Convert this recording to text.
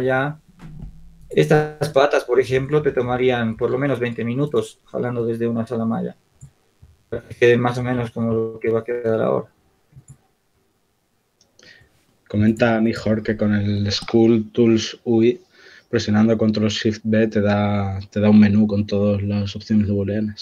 ya. Estas patas, por ejemplo, te tomarían por lo menos 20 minutos jalando desde una sola malla, para que quede más o menos como lo que va a quedar ahora. Comenta Mijor que con el School Tools UI, presionando Ctrl Shift B te da un menú con todas las opciones de booleanas.